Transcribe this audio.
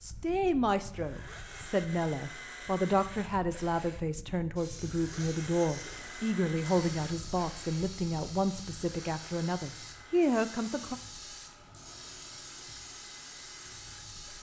"Stay, maestro," said Nello, while the doctor had his lathered face turned towards the group near the door, eagerly holding out his box and lifting out one specific after another. "Here comes the